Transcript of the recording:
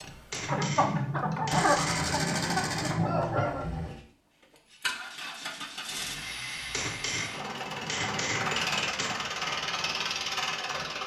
(no speech)